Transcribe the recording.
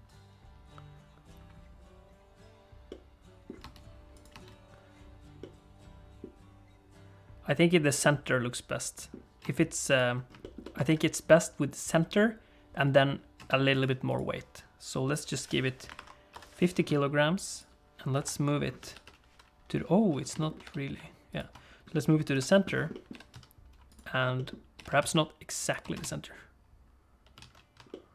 I think in the center looks best. If it's, I think it's best with center and then a little bit more weight. So let's just give it 50 kilograms and let's move it to, oh, it's not really, yeah. So let's move it to the center and perhaps not exactly the center.